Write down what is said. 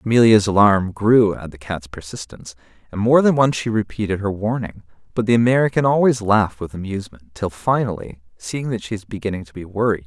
Amelia's alarm grew at the cat's persistence, and more than once she repeated her warning. But the American always laughed with amusement, till finally, seeing that she is beginning to be worried,